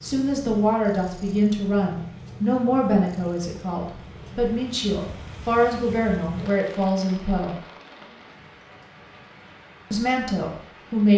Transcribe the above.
Soon as the water doth begin to run, no more Benico is it called, but Mincio, far as Governo, where it falls in Po. Manto, who made